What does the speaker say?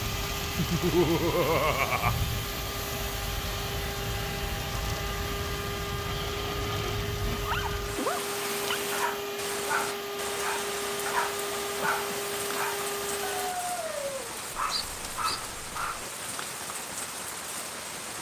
(no speech)